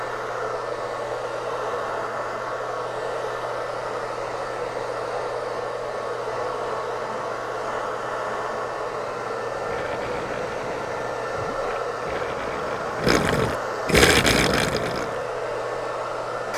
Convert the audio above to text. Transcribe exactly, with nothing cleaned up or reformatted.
(no speech)